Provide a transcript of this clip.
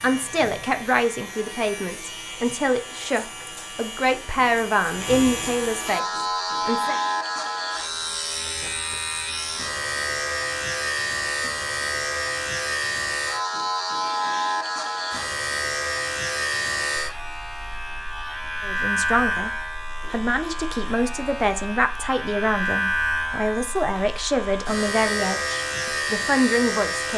and still it kept rising through the pavements until it shook a great pair of arms in the tailor's face and said, and stronger, had managed to keep most of the bedding wrapped tightly around them, while little Eric shivered on the very edge. The thundering voice came